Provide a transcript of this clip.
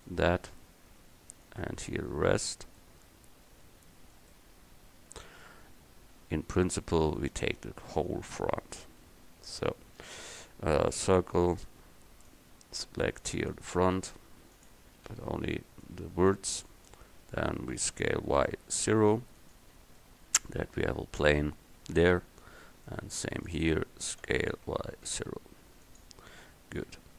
that, and here rest. In principle, we take the whole front. So circle, select here the front, but only the words. Then we scale Y0, that we have a plane there, and same here, scale Y0. Good.